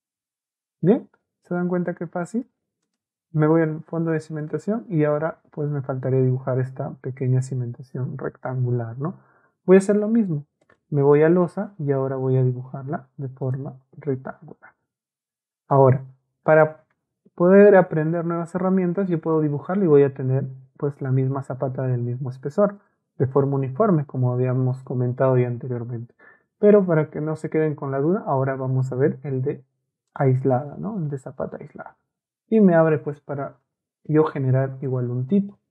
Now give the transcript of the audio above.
Bien, ¿se dan cuenta qué fácil? Me voy al fondo de cimentación y ahora pues me faltaría dibujar esta pequeña cimentación rectangular, ¿no? Voy a hacer lo mismo. Me voy a losa y ahora voy a dibujarla de forma rectangular. Ahora, para poder aprender nuevas herramientas, yo puedo dibujarla y voy a tener pues la misma zapata del mismo espesor, de forma uniforme, como habíamos comentado ya anteriormente. Pero para que no se queden con la duda, ahora vamos a ver el de aislada, ¿no? El de zapata aislada. Y me abre pues para yo generar igual un tipo.